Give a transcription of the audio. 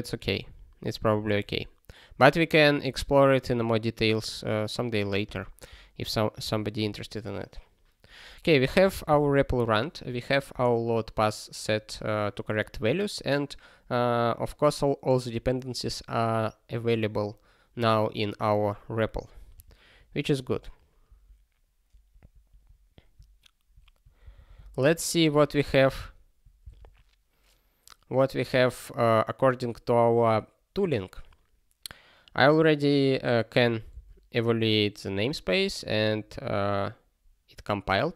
it's okay. It's probably okay. But we can explore it in more details someday later, if somebody interested in it. Okay, we have our REPL rand, we have our load path set to correct values, and of course all the dependencies are available now in our REPL, which is good. Let's see what we have according to our tooling. I already can evaluate the namespace, and it compiled.